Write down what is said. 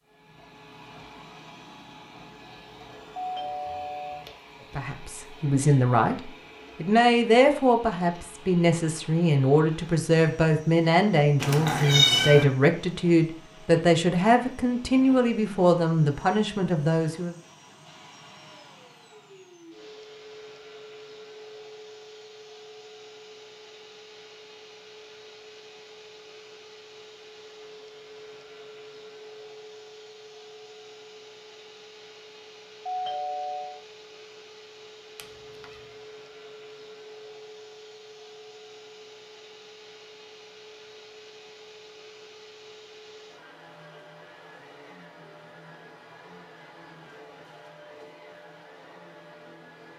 Perhaps he was in the right. It may therefore perhaps be necessary, in order to preserve both men and angels in a state of rectitude, that they should have continually before them the punishment of those who have...